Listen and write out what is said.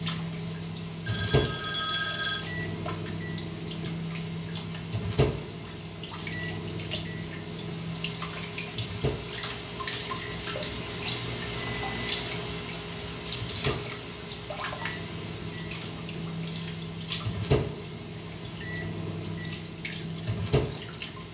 (no speech)